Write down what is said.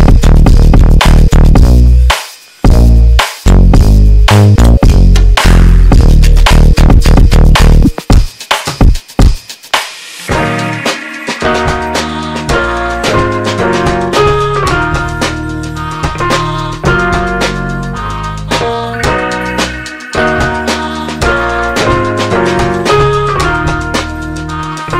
(no speech)